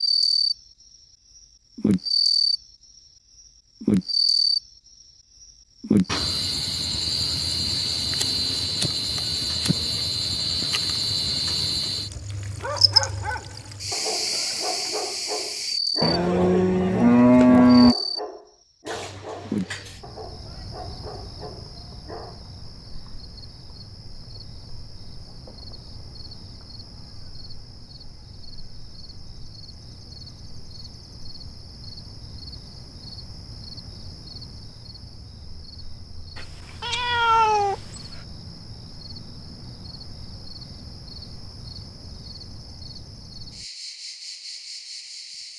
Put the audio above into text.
(no speech)